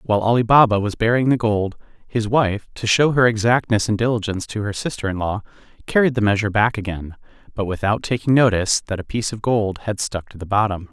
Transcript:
While Ali Baba was burying the gold, his wife, to show her exactness and diligence to her sister-in-law, carried the measure back again, but without taking notice that a piece of gold had stuck to the bottom.